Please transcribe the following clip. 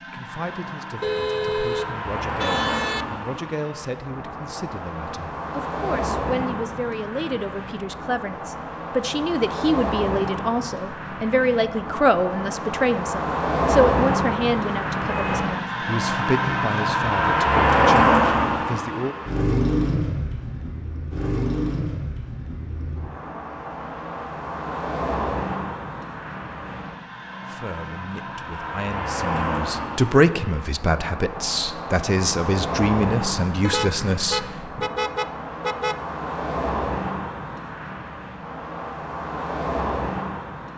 confided his difficulty to postman Roger Gale, and Roger Gale said he would consider the matter. Of course, Wendy was very elated over Peter's cleverness, but she knew that he would be elated also, and very likely crow and thus betray himself, so at once her hand went out to cover his mouth. He was forbidden by his father to go to church, because fur were nipped with iron sinews. To break him of his bad habits, that is, of his dreaminess and uselessness,